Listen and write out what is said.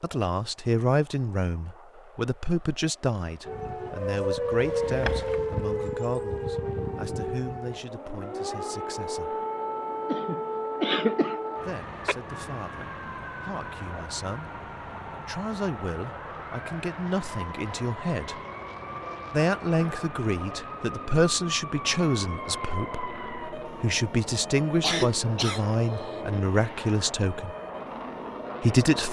At last he arrived in Rome, where the Pope had just died, and there was great doubt among the cardinals as to whom they should appoint as his successor. Then said the father, "Hark you, my son, try as I will, I can get nothing into your head." They at length agreed that the person should be chosen as Pope, who should be distinguished by some divine and miraculous token. He did it